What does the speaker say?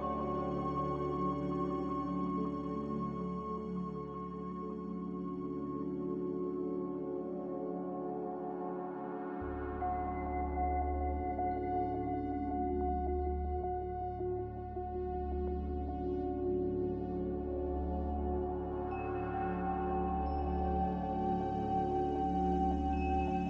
(no speech)